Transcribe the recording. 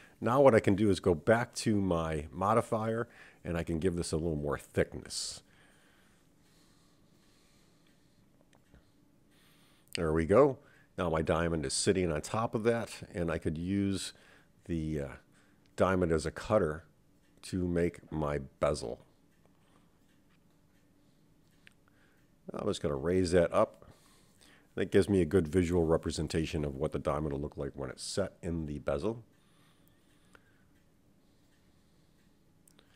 Now what I can do is go back to my modifier and I can give this a little more thickness. There we go. Now my diamond is sitting on top of that, and I could use the diamond as a cutter to make my bezel. I'm just going to raise that up. That gives me a good visual representation of what the diamond will look like when it's set in the bezel.